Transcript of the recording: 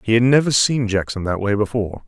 He had never seen Jackson that way before.